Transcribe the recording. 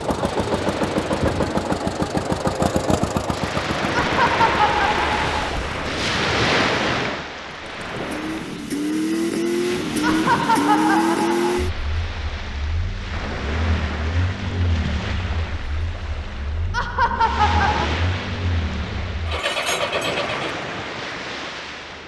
(no speech)